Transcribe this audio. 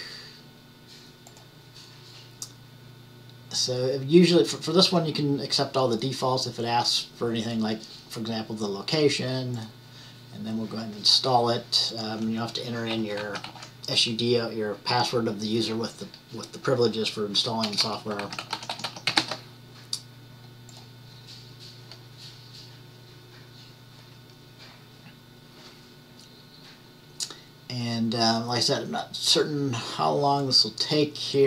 So usually for this one you can accept all the defaults if it asks for anything, like for example the location, and then we'll go ahead and install it. You have to enter in your SUD, your password of the user with the privileges for installing the software. And like I said, I'm not certain how long this will take here.